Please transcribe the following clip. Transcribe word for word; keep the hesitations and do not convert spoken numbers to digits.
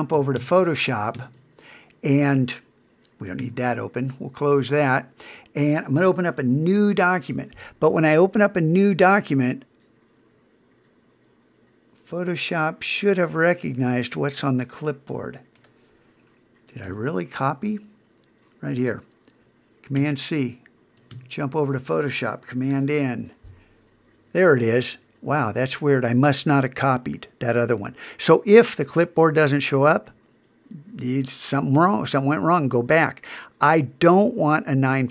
Jump over to Photoshop, and we don't need that open. We'll close that. And I'm going to open up a new document. But when I open up a new document, Photoshop should have recognized what's on the clipboard. Did I really copy? Right here. Command C. Jump over to Photoshop. Command N. There it is. Wow, that's weird. I must not have copied that other one. So if the clipboard doesn't show up, it's something wrong. Something went wrong. Go back. I don't want a nine